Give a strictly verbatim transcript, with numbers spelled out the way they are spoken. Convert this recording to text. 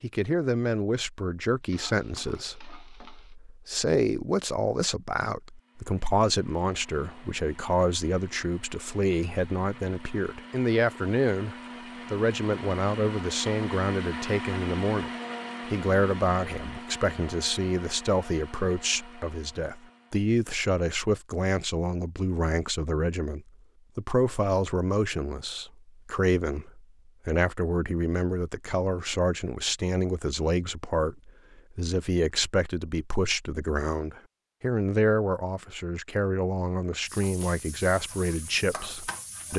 He could hear the men whisper jerky sentences. "Say, what's all this about?" The composite monster, which had caused the other troops to flee, had not then appeared. In the afternoon, the regiment went out over the same ground it had taken in the morning. He glared about him, expecting to see the stealthy approach of his death. The youth shot a swift glance along the blue ranks of the regiment. The profiles were motionless, craven, and afterward he remembered that the color sergeant was standing with his legs apart, as if he expected to be pushed to the ground. Here and there were officers carried along on the stream like exasperated chips.